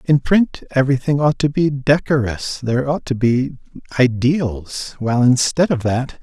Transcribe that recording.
In print, everything ought to be decorous. There ought to be ideals. Well, instead of that,